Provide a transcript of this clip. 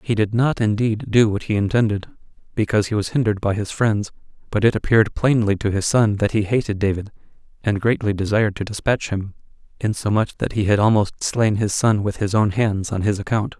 He did not indeed do what he intended, because he was hindered by his friends, but it appeared plainly to his son that he hated David, and greatly desired to dispatch him, insomuch that he had almost slain his son with his own hands on his account.